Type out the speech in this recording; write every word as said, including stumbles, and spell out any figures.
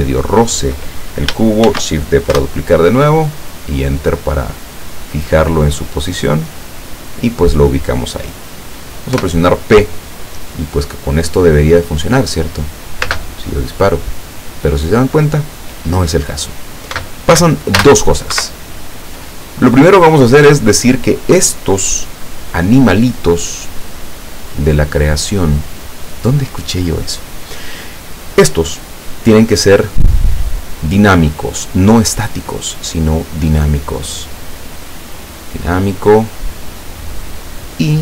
medio roce el cubo, Shift D para duplicar de nuevo y Enter para fijarlo en su posición, y pues lo ubicamos ahí. Vamos a presionar P y pues que con esto debería de funcionar, ¿cierto? Si yo disparo, pero si se dan cuenta, no es el caso. Pasan dos cosas. Lo primero que vamos a hacer es decir que estos animalitos de la creación, ¿dónde escuché yo eso? Estos tienen que ser dinámicos, no estáticos, sino dinámicos. Dinámico y